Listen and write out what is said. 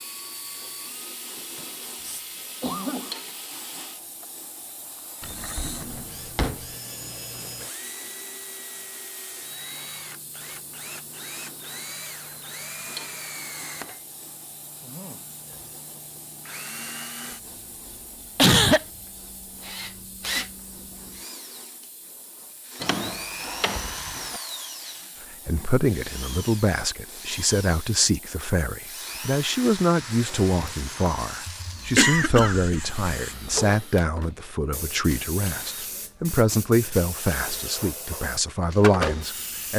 And putting it in a little basket, she set out to seek the fairy. But as she was not used to walking far, she soon felt very tired and sat down at the foot of a tree to rest, and presently fell fast asleep to pacify the lions